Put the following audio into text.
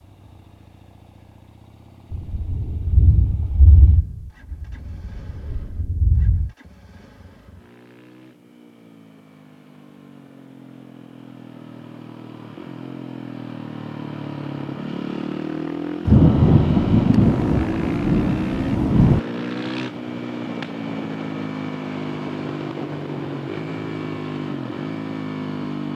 (no speech)